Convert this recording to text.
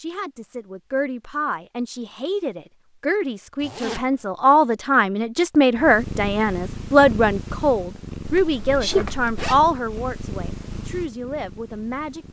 She had to sit with Gertie Pye, and she hated it. Gertie squeaked her pencil all the time, and it just made her, Diana's, blood run cold. Ruby Gillis had charmed all her warts away. True as you live, with a magic